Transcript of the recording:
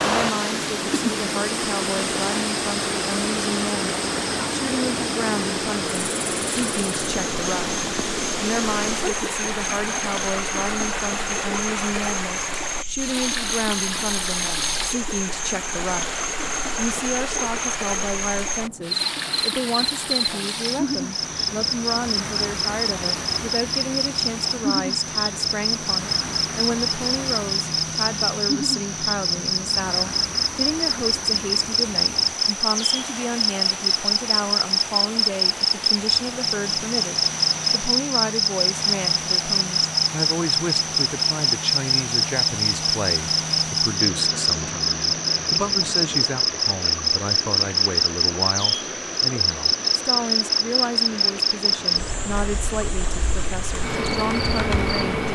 our minds they could see the hardy cowboys riding in front of the uneasy man, shooting into the ground in front of them, seeking to check the rush. In their minds they could see the hardy cowboys riding in front of the uneasy animals, shooting into the ground in front of them, seeking to check the rush. You see, our stock is held by wire fences. If they want to stampede, we let them. Let them run until they're tired of it. Without giving it a chance to rise, Tad sprang upon it, and when the pony rose, Tad Butler was sitting proudly in the saddle, bidding their hosts a hasty good night, and promising to be on hand at the appointed hour on the following day if the condition of the herd permitted. The Pony Rider boys ran for their ponies. I've always wished we could find a Chinese or Japanese play to produce sometime. The butler says she's out calling, but I thought I'd wait a little while. Anyhow. Stallings, realizing the boy's position, nodded slightly to the professor, who thronged Club and arranged,